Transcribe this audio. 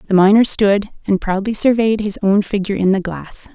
The miner stood and proudly surveyed his own figure in the glass.